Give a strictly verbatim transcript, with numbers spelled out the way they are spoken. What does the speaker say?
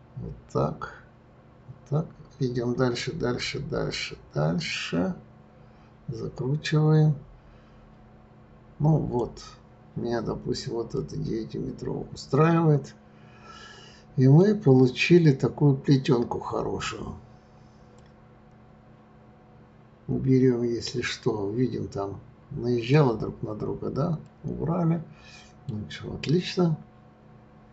Вот так. Вот так. Идем дальше, дальше, дальше, дальше. Закручиваем. Ну вот. Меня, допустим, вот это девятиметровый устраивает. И мы получили такую плетенку хорошую. Уберем, если что. Видим, там наезжало друг на друга, да? Убрали. Ну что, отлично.